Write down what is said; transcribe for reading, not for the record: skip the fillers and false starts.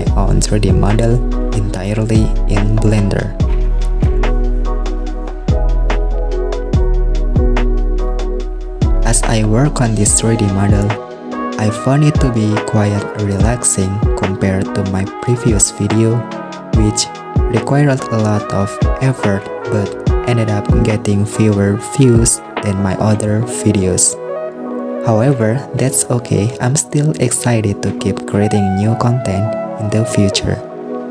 on 3D model entirely in Blender. As I work on this 3D model, I found it to be quite relaxing compared to my previous video, which required a lot of effort but ended up getting fewer views than my other videos. However, that's okay, I'm still excited to keep creating new content in the future.